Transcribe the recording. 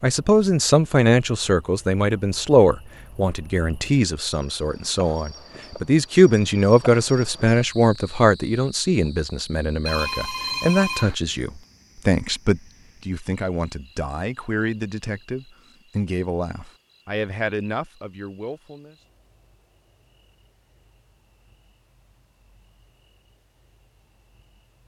I suppose in some financial circles they might have been slower, wanted guarantees of some sort and so on. But these Cubans, you know, have got a sort of Spanish warmth of heart that you don't see in businessmen in America, and that touches you. Thanks, but do you think I want to die? Queried the detective, and gave a laugh. I have had enough of your willfulness.